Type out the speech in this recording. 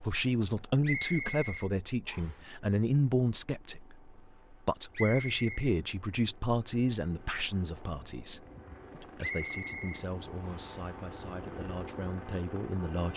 for she was not only too clever for their teaching and an inborn skeptic, but wherever she appeared she produced parties and the passions of parties. As they seated themselves almost side by side at the large round table in the large